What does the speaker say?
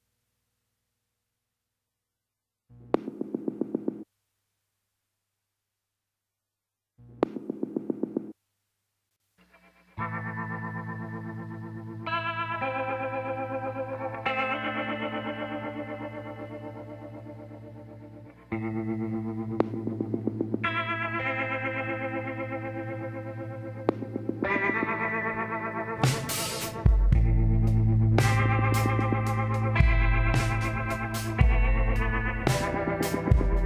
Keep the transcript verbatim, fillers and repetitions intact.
(no speech)